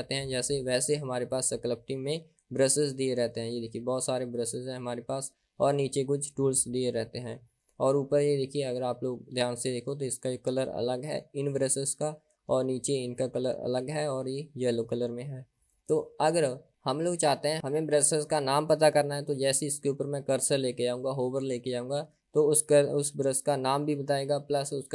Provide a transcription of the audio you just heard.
रहते हैं जैसे वैसे हमारे पास स्कल्पटिंग में ब्रशेस दिए रहते हैं। ये देखिए बहुत सारे ब्रशेस हैं हमारे पास और नीचे कुछ टूल्स दिए रहते हैं। और ऊपर ये देखिए अगर आप लोग ध्यान से देखो तो इसका एक कलर अलग है इन ब्रशेस का और नीचे इनका कलर अलग है और ये येलो कलर में है। तो अगर हम लोग चाहते हैं हमें ब्रशेस का नाम पता करना है तो जैसे इसके ऊपर मैं कर्सर लेके आऊँगा, होवर लेके आऊँगा तो उस ब्रश का नाम भी बताएगा प्लस उसका